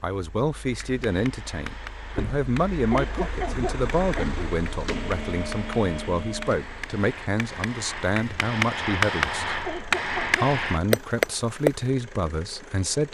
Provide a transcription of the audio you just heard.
I was well feasted and entertained, and I have money in my pocket into the bargain, he went on, rattling some coins while he spoke, to make Hans understand how much he had lost. Halfman crept softly to his brothers and said